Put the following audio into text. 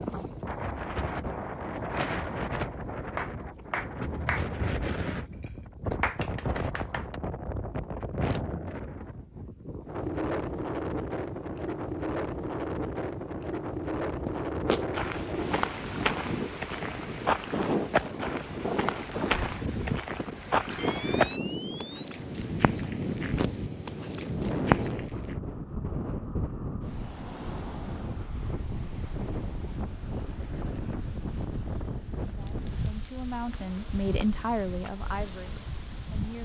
Then into a mountain made entirely of ivory, and near